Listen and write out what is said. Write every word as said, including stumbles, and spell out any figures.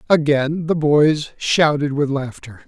Again the boys shouted with laughter.